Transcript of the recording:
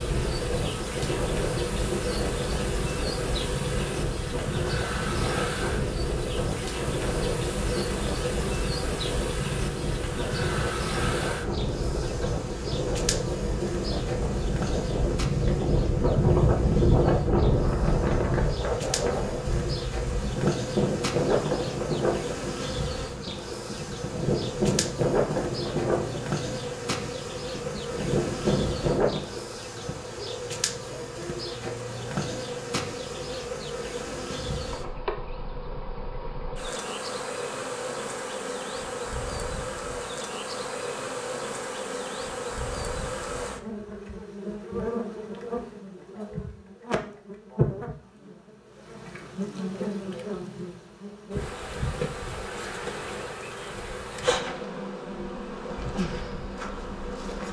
(no speech)